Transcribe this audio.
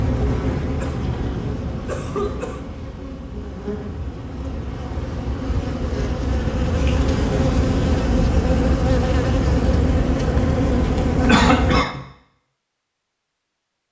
(no speech)